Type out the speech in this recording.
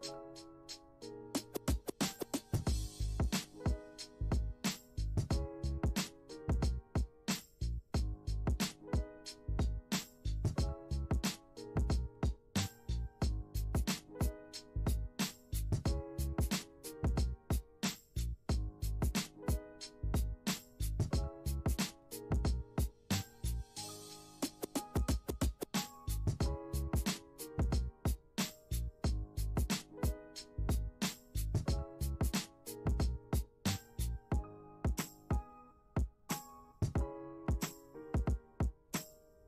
(no speech)